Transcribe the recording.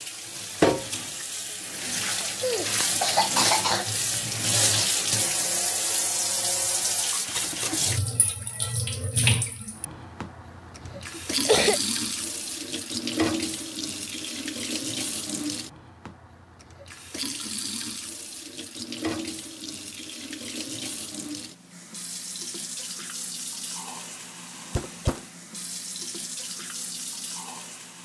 (no speech)